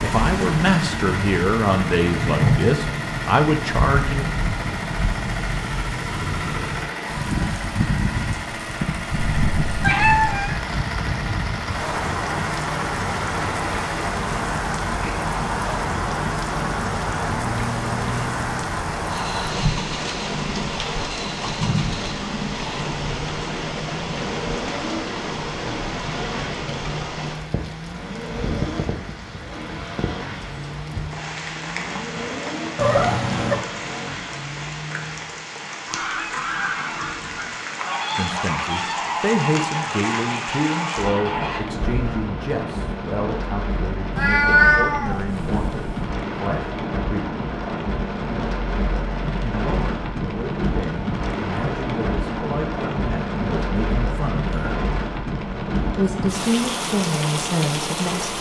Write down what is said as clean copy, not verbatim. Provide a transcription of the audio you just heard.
If I were master here on days like this, I would charge you. They hasten gaily to and fro, exchanging jests well calculated to make an ordinary mortal glad and grieved. However, the Lady Dame imagined that his polite young man was making fun of her. With distinguished formal service of Master